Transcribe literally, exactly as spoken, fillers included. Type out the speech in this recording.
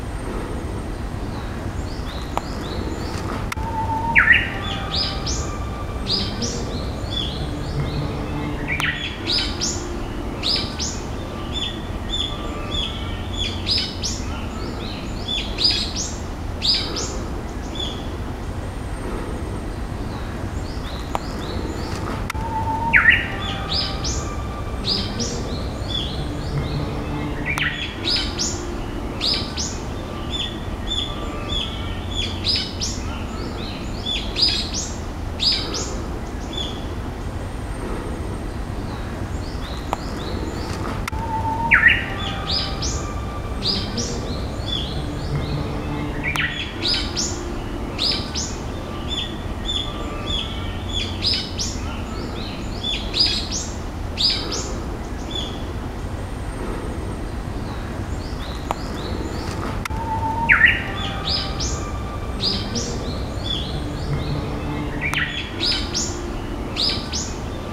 (no speech)